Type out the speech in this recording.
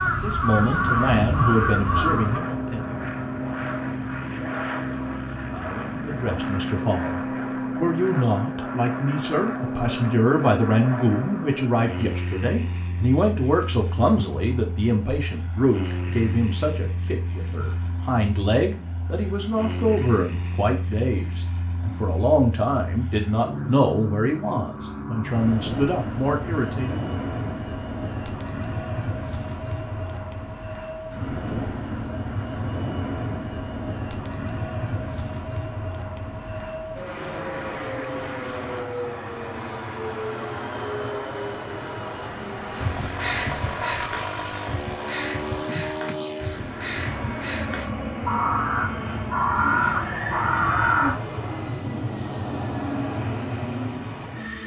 At this moment, a man who had been observing him attentively addressed Mr. Fowler. "Were you not, like me, sir, a passenger by the Rangoon, which arrived yesterday?" And he went to work so clumsily that the impatient brute gave him such a kick with her hind leg that he was knocked over and quite dazed, and for a long time did not know where he was, when Sherman stood up more irritated.